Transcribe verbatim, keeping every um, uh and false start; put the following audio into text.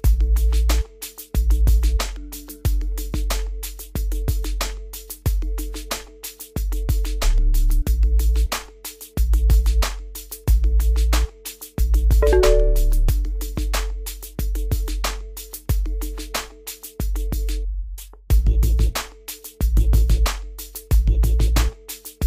(no speech)